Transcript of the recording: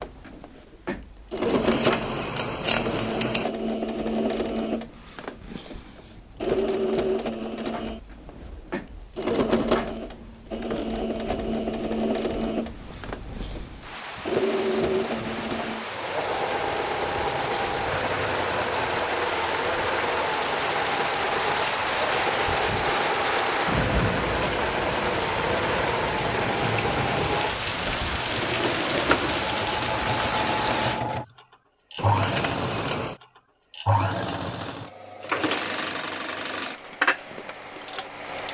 (no speech)